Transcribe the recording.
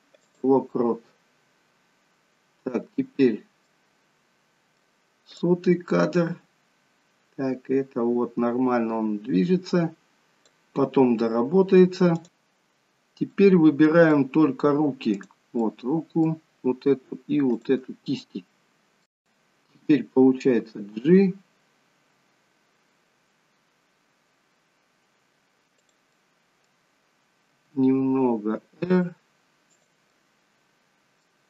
Флокрот. Так, теперь 100-й кадр. Так, это вот нормально он движется. Потом доработается. Теперь выбираем только руки. Вот руку, вот эту и вот эту кисти. Теперь получается G. Немного R.